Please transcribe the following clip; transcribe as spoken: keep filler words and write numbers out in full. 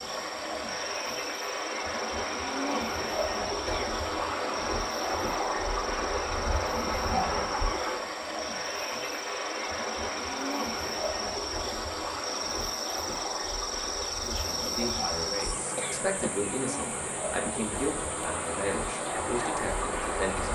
Expectedly innocent, I became guilty of the damage I was detected, then